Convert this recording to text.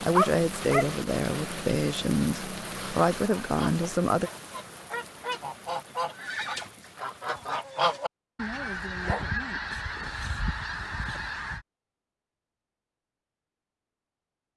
I wish I had stayed over there with fish, or I could have gone to some other...